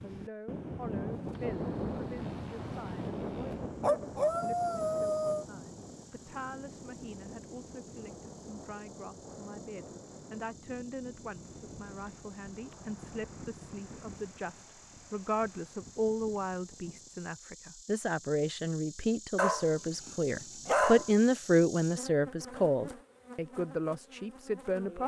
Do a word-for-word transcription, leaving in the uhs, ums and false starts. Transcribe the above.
a low, hollow bill provinced with sign of the voice outside. The tireless Mahina had also collected some dry grass for my bed, and I turned in at once with my rifle handy and slept the sleep of the just, regardless of all the wild beasts in Africa. This operation repeat till the syrup is clear. Put in the fruit when the syrup is cold. Make good the lost sheep, said Bonaparte.